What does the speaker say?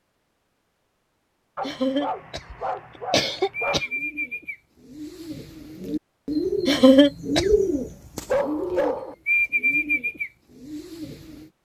(no speech)